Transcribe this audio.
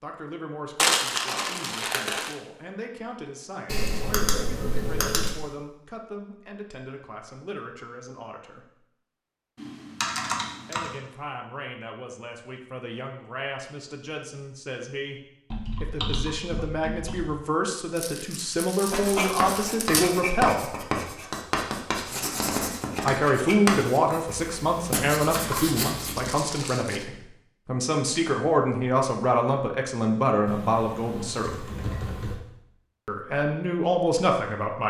Dr. Livermore's questions were easy to attend at school, and they counted as science. Lawyers regularly registered for them, cut them, and attended a class in literature as an auditor. Elegant fine rain that was last week for the young grass, Mr. Judson, says he. If the position of the magnets be reversed so that the two similar poles are opposite, they will repel. I carry food and water for 6 months and air enough for 2 months by constant renovating. From some secret hoarding, he also brought a lump of excellent butter and a bottle of golden syrup. And knew almost nothing about my